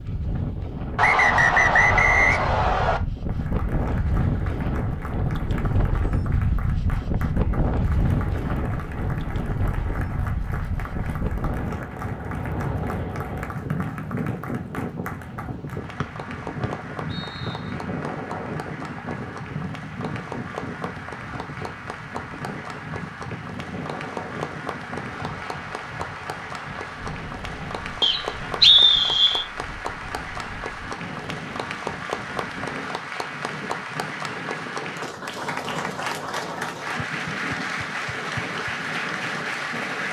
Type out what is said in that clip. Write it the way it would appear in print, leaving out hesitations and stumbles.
(no speech)